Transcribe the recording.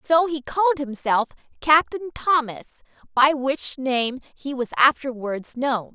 so he called himself Captain Thomas, by which name he was afterwards known.